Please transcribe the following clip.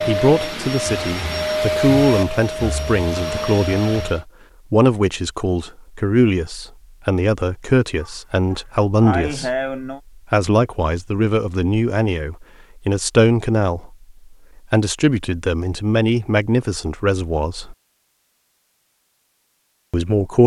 He brought to the city the cool and plentiful springs of the Claudian water, one of which is called Caeruleus, and the other Curtius and Albundius, as likewise the river of the new Anio, in a stone canal, and distributed them into many magnificent reservoirs. It was more